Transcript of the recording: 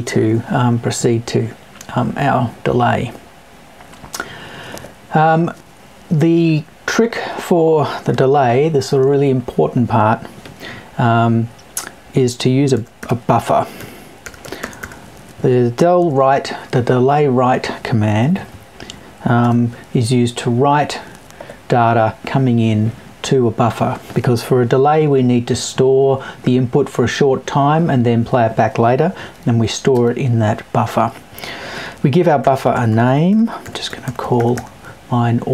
to proceed to our delay. The trick for the delay, the sort of really important part, is to use a buffer. The delay write command is used to write data coming in to a buffer, because for a delay we need to store the input for a short time and then play it back later, and we store it in that buffer. We give our buffer a name. I'm just going to call mine